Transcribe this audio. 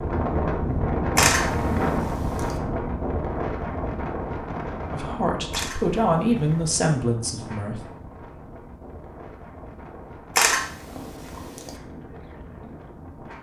of heart to put on even the semblance of mirth.